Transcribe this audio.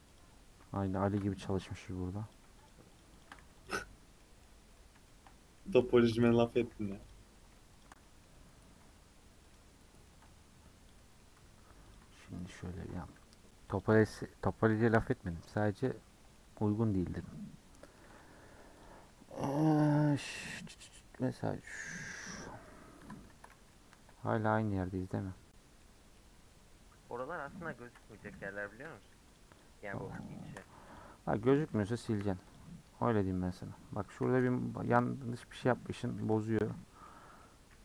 Aynı Ali gibi çalışmışız burada. Topolojime laf ettin ya. Şimdi şöyle ya. Topolojiye laf etmedim. Sadece uygun değil dedim. Mesela hala aynı yerdeyiz değil mi? Oralar aslında gözükmeyecek yerler biliyor musun? Yani bu içi. Ha, gözükmüyorsa sileceksin. Öyle diyeyim ben sana. Bak şurada bir yanlış bir şey yapmışsın, bozuyor.